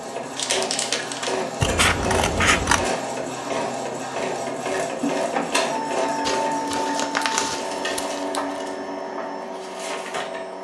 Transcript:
(no speech)